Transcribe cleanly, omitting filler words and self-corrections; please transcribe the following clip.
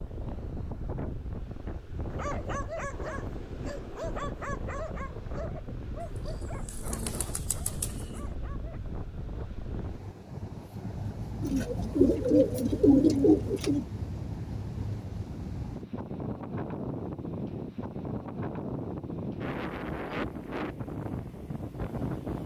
(no speech)